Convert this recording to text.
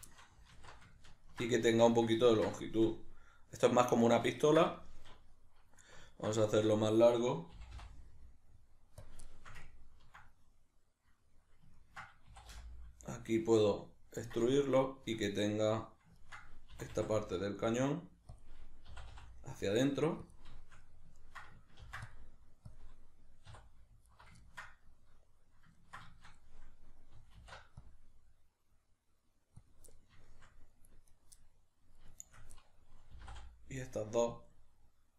y que tenga un poquito de longitud. Esto es más como una pistola. Vamos a hacerlo más largo. Aquí puedo extruirlo y que tenga esta parte del cañón hacia adentro. Y estas dos